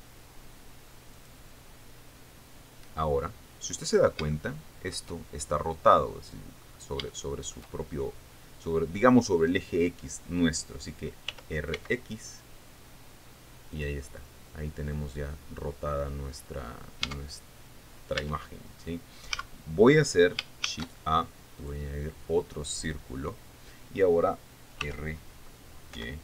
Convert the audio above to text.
Ahora, si usted se da cuenta, esto está rotado, es decir, sobre su propio, digamos sobre el eje X nuestro, así que RX, y ahí está. Ahí tenemos ya rotada nuestra imagen, ¿sí? Voy a hacer Shift A, voy a añadir otro círculo, y ahora R, Y,